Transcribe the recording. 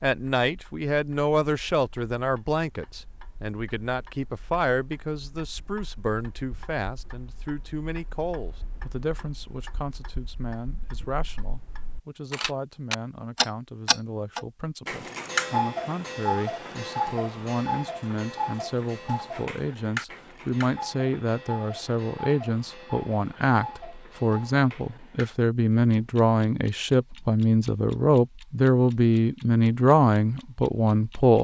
At night we had no other shelter than our blankets, and we could not keep a fire because the spruce burned too fast and threw too many coals. But the difference which constitutes man is rational, which is applied to man on account of his intellectual principle. On the contrary, we suppose one instrument and several principal agents, we might say that there are several agents, but one act. For example, if there be many drawing a ship by means of a rope, there will be many drawing, but one pull.